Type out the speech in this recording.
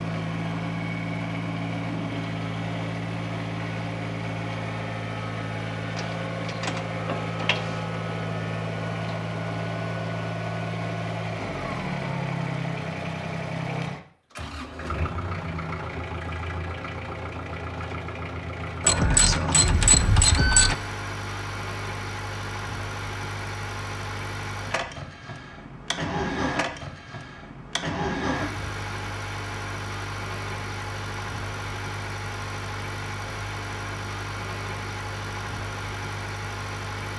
(no speech)